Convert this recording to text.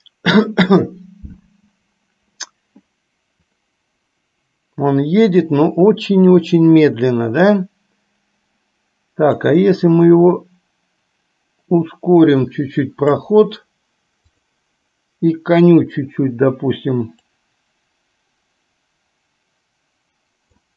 Он едет, но очень-очень медленно, да? Так, а если мы его ускорим чуть-чуть проход и коню чуть-чуть, допустим,